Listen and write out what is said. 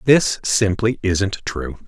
This simply isn't true.